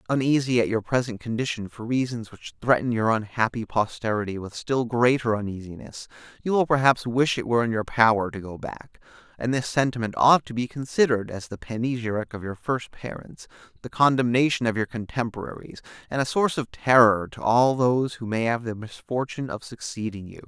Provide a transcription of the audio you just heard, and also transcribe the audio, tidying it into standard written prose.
uneasy at your present condition for reasons which threaten your unhappy posterity with still greater uneasiness, you will perhaps wish it were in your power to go back. And this sentiment ought to be considered as the panegyric of your first parents, the condemnation of your contemporaries, and a source of terror to all those who may have the misfortune of succeeding you.